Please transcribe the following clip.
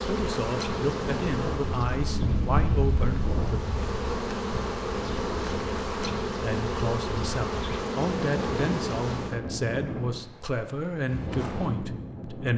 Soy sauce looked at him with eyes wide open, then crossed himself. All that Denzel had said was clever and to the point.